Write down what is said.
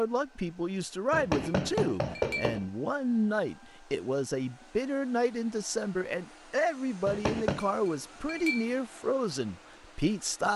luck people used to ride with him too. And one night, it was a bitter night in December, and everybody in the car was pretty near frozen. Pete stopped